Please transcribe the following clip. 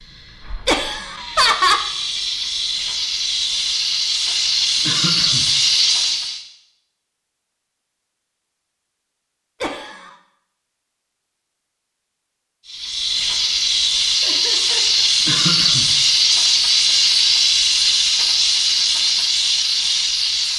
(no speech)